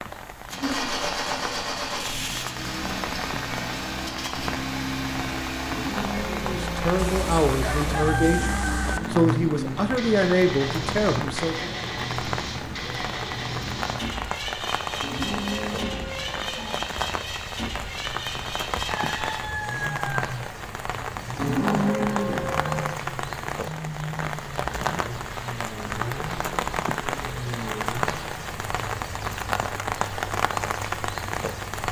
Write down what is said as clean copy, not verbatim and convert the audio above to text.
Terrible hours of interrogation, so that he was utterly unable to tear himself.